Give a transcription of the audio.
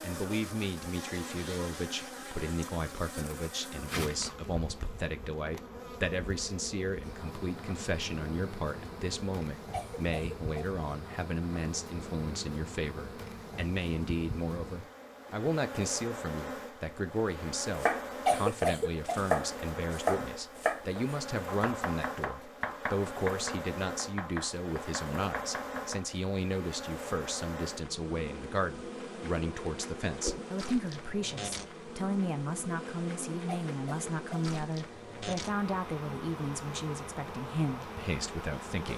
And believe me, Dmitry Fyodorovich, put in Nikolai Parfenovich in a voice of almost pathetic delight, that every sincere and complete confession on your part at this moment may, later on, have an immense influence in your favor, and may indeed, moreover. I will not conceal from you that Grigory himself confidently affirms and bears witness that you must have run from that door, though of course he did not see you do so with his own eyes, since he only noticed you first some distance away in the garden, running towards the fence. I would think of Lucretius, telling me I must not come this evening and I must not come the other, but I found out they were the evenings when she was expecting him. Haste without thinking.